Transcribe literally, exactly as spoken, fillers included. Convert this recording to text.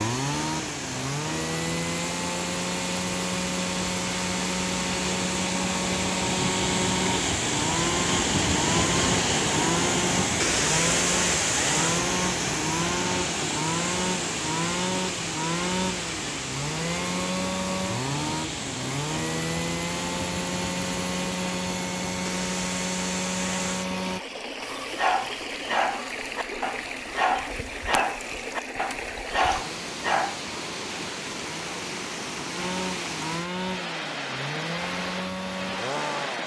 (no speech)